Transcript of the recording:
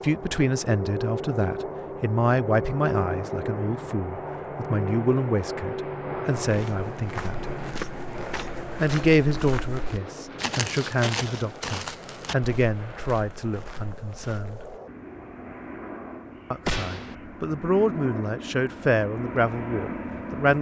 feud between us ended after that in my wiping my eyes like an old fool with my new woolen waistcoat and saying I would think about it. And he gave his daughter a kiss and shook hands with the doctor and again tried to look unconcerned. Outside, but the broad moonlight showed fair on the gravel walk that ran